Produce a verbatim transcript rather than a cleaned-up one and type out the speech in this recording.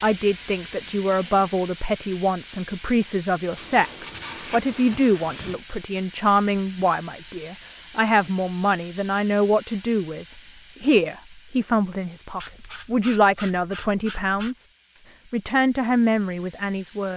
I did think that you were above all the petty wants and caprices of your sex. But if you do want to look pretty and charming, why, my dear, I have more money than I know what to do with. Here," he fumbled in his pocket, "would you like another twenty pounds?" returned to her memory with Annie's words.